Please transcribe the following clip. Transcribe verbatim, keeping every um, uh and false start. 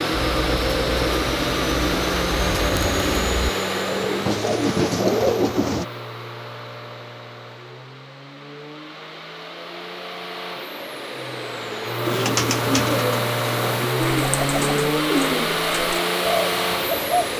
(no speech)